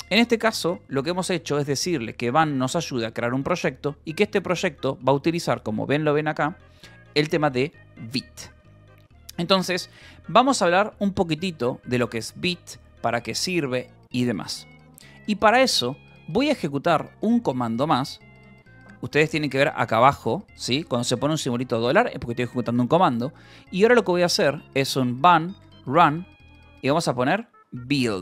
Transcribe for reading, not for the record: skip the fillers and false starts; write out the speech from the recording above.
En este caso, lo que hemos hecho es decirle que Van nos ayude a crear un proyecto y que este proyecto va a utilizar, como lo ven acá, el tema de bit. Entonces, vamos a hablar un poquitito de lo que es bit, para qué sirve y demás. Y para eso voy a ejecutar un comando más. Ustedes tienen que ver acá abajo, ¿sí? Cuando se pone un simbolito $, es porque estoy ejecutando un comando. Y ahora lo que voy a hacer es un van run y vamos a poner build.